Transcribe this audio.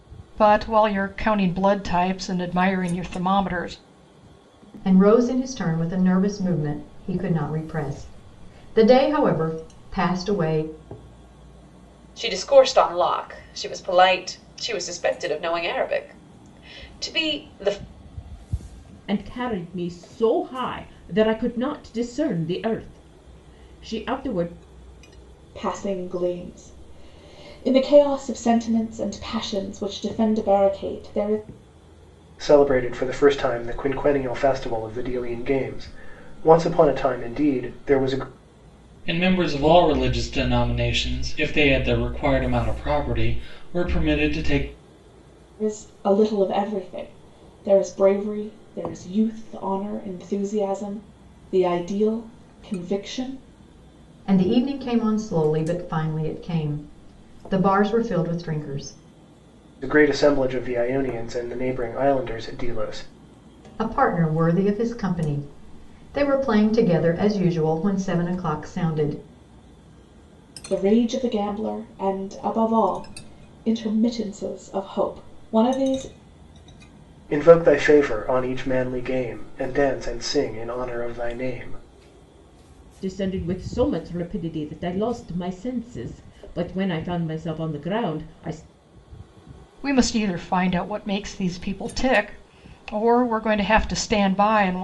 But while you're counting blood types and admiring your thermometers..." And rose in his turn with a nervous movement he could not repress. The day, however, passed away. She discoursed on Locke. She was polite. She was suspected of knowing Arabic. To be the... and carried me so high that I could not discern the earth. She afterward... Passing gleams. In the chaos of sentiments and passions which defend a barricade, there is... Celebrated for the first time the quinquennial festival of the Delian Games. Once upon a time, indeed, there was a... And members of all religious denominations, if they had the required amount of property, were permitted to take... There is a little of everything. There is bravery, there is youth, honor, enthusiasm, the ideal, conviction. And the evening came on slowly, but finally it came. The bars were filled with drinkers. The great assemblage of the Ionians and the neighboring islanders at Delos. A partner worthy of his company. They were playing together as usual when 7 o'clock sounded. The rage of the gambler, and, above all, intermittences of hope. One of these... Invoke thy favor on each manly game, and dance and sing in honor of thy name. Descended with so much rapidity that I lost my senses, but when I found myself on the ground, We must either find out what makes these people tick, or we're going to have to stand by and